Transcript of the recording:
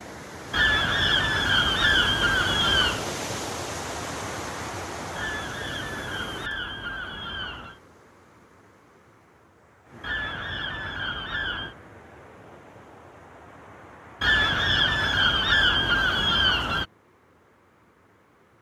(no speech)